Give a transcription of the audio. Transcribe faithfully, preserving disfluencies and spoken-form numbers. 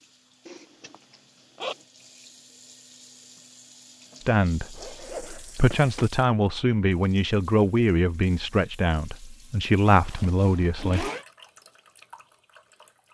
Stand. Perchance the time will soon be when you shall grow weary of being stretched out. And she laughed melodiously.